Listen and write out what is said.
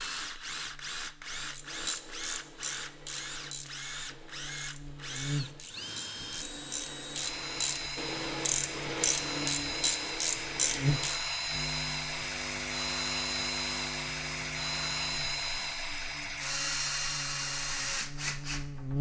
(no speech)